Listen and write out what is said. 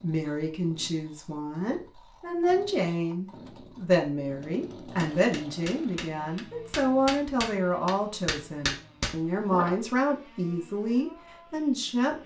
Mary can choose one, and then Jane, then Mary, and then Jane again, and so on until they are all chosen. Bring their minds round easily and gently.